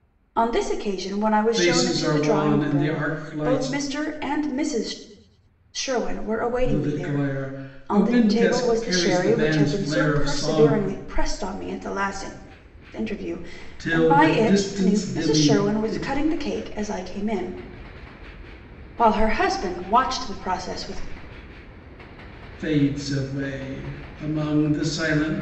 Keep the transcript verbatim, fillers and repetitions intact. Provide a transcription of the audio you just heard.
On this occasion, when I was shown into the drawing room, both Mister and Missus Sherwin were awaiting me there. On the table was the sherry which had been so perseveringly pressed on me at the last interview, and by it Missus Sherwin was cutting the cake as I came in, while her husband watched the process with fades away among the silent